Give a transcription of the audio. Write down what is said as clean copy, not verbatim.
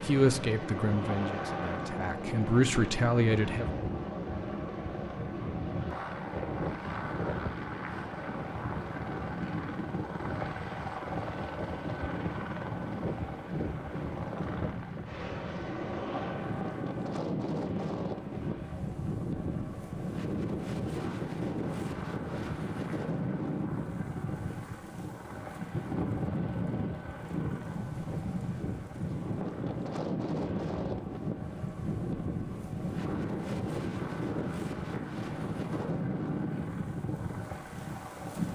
Hugh escaped the grim vengeance of that attack, and Bruce retaliated heavily.